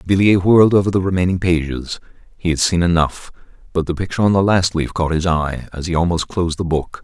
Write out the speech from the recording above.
Villiers whirled over the remaining pages. He had seen enough, but the picture on the last leaf caught his eye as he almost closed the book.